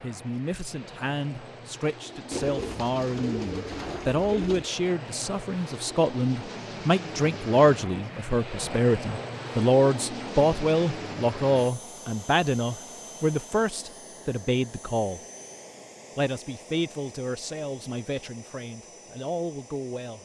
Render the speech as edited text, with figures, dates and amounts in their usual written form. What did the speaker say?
His munificent hand stretched itself far and near, that all who had shared the sufferings of Scotland might drink largely of her prosperity. The Lords Bothwell, Loch Awe and Badenoch were the first that obeyed the call. "Let us be faithful to ourselves, my veteran friend, and all will go well."